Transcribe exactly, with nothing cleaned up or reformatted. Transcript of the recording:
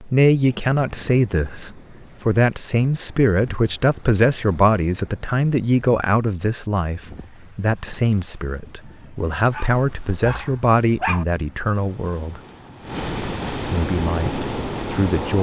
Nay, ye cannot say this. For that same Spirit which doth possess your bodies at the time that ye go out of this life, that same Spirit will have power to possess your body in that eternal world. May be light through the joy